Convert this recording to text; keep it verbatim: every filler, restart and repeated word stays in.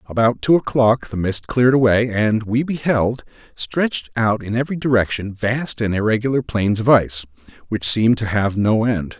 About two o'clock the mist cleared away, and we beheld, stretched out in every direction, vast and irregular plains of ice, which seemed to have no end.